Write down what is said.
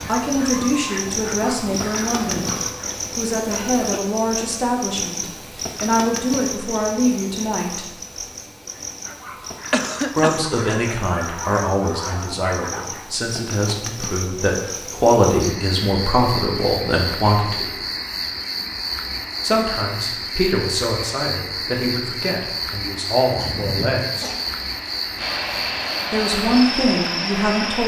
I can introduce you to a dressmaker in London, who is at the head of a large establishment, and I will do it before I leave you tonight. Rubs of any kind are always undesirable, since it has been proved that quality is more profitable than quantity. Sometimes Peter was so excited that he would forget and use all his 4 legs. There is one thing you haven't told